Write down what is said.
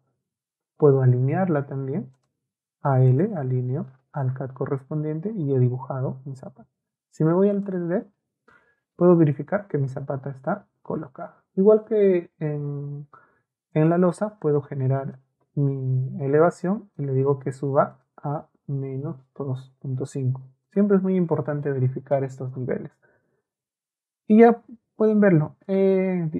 Puedo alinearla también. A L, alineo al CAD correspondiente y he dibujado mi zapata. Si me voy al 3D, puedo verificar que mi zapata está colocada. Igual que en la losa, puedo generar mi elevación y le digo que suba a menos 2.5. Siempre es muy importante verificar estos niveles. Y ya pueden verlo. He